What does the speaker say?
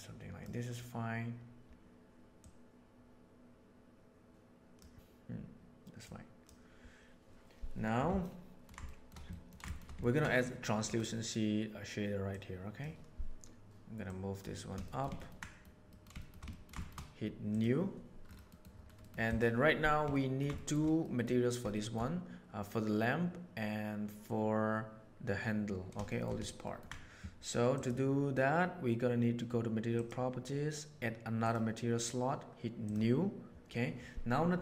Something like this is fine. That's fine. Now we're gonna add translucency shader right here. Okay, I'm gonna move this one up, hit new, and then right now we need two materials for this one, for the lamp and for the handle. Okay, all this part. So to do that, we're gonna need to go to material properties, add another material slot, hit new. Okay, now